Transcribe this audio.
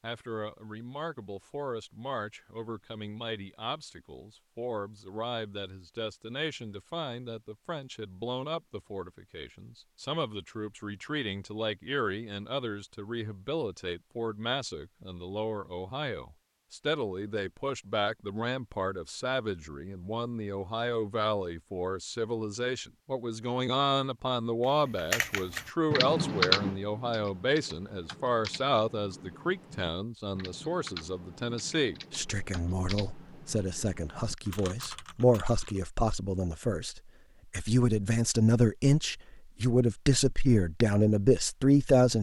After a remarkable forest march, overcoming mighty obstacles, Forbes arrived at his destination to find that the French had blown up the fortifications, some of the troops retreating to Lake Erie and others to rehabilitate Fort Massac on the lower Ohio. Steadily, they pushed back the rampart of savagery and won the Ohio Valley for civilization. What was going on upon the Wabash was true elsewhere in the Ohio Basin, as far south as the Creek towns on the sources of the Tennessee. "Stricken mortal," said a second husky voice, more husky if possible than the first. "If you had advanced another inch, you would have disappeared down an abyss 3,000